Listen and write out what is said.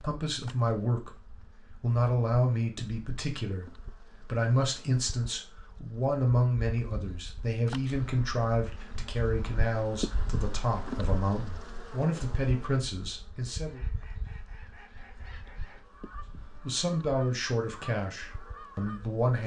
purpose of my work will not allow me to be particular, but I must instance one among many others. They have even contrived to carry canals to the top of a mountain. One of the petty princes is said was some dollars short of cash. On the one hand,